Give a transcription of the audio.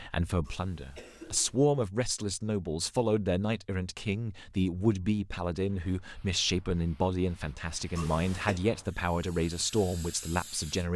and for plunder. A swarm of restless nobles followed their knight-errant king, the would-be paladin who, misshapen in body and fantastic in mind, had yet the power to raise a storm which the lapse of generations